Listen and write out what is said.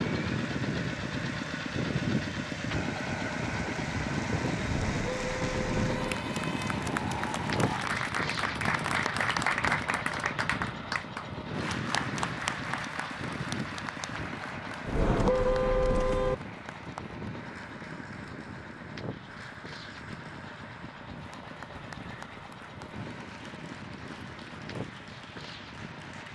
(no speech)